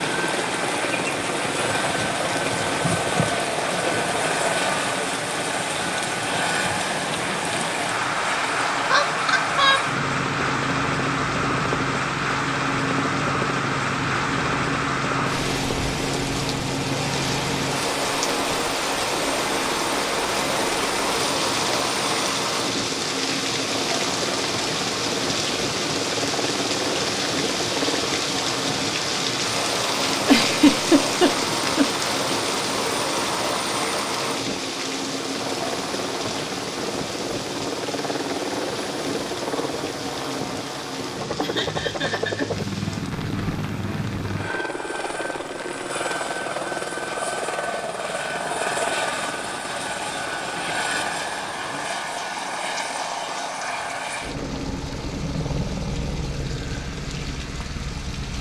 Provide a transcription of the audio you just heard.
(no speech)